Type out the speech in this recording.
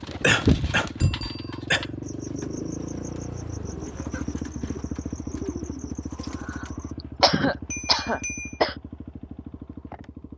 (no speech)